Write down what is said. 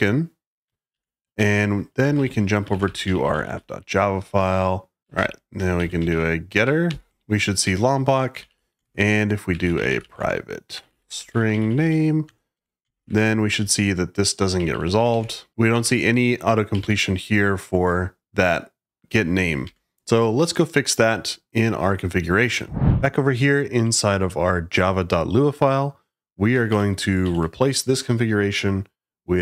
in. And then we can jump over to our app.java file. All right, now we can do a getter. We should see Lombok. And if we do a private string name, then we should see that this doesn't get resolved. We don't see any auto completion here for that get name. So let's go fix that in our configuration. Back over here inside of our java.lua file, we are going to replace this configuration